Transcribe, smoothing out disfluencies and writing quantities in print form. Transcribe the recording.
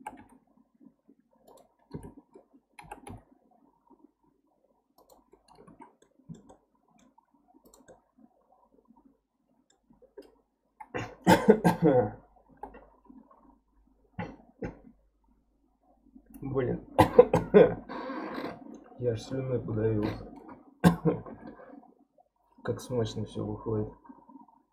Блин, я аж слюной подавился. Как смачно все выходит.